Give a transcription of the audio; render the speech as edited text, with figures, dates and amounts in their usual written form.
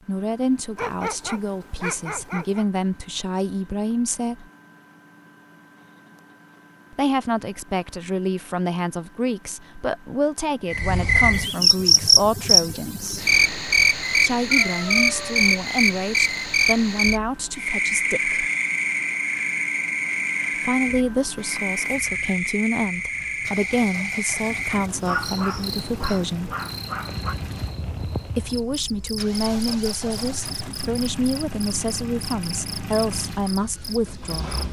Nureddin took out 2 gold pieces and giving them to Shah Ibrahim said, "They have not expected relief from the hands of Greeks, but will take it when it comes from Greeks or Trojans." Shah Ibrahim, still more enraged, then went out to fetch his stick. Finally, this resource also came to an end, and again he sought counsel from the beautiful Persian. "If you wish me to remain in your service, furnish me with the necessary funds, else I must withdraw."